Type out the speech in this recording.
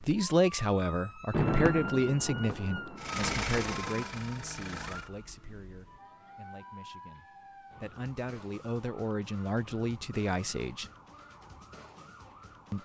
These lakes, however, are comparatively insignificant as compared with the great inland seas like Lake Superior and Lake Michigan, that undoubtedly owe their origin largely to the Ice Age.